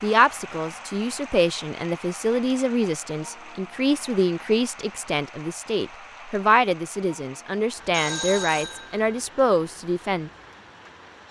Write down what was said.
The obstacles to usurpation and the facilities of resistance increase with the increased extent of the state, provided the citizens understand their rights and are disposed to defend.